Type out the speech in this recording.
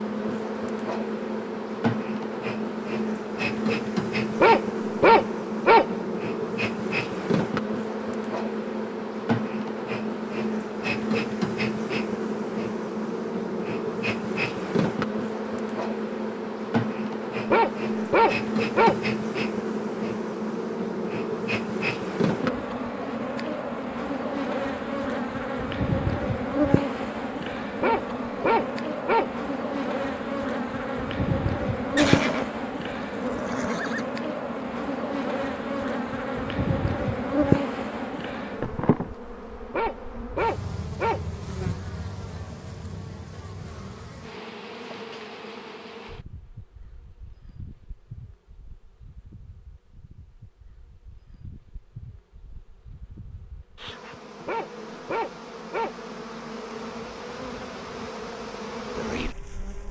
(no speech)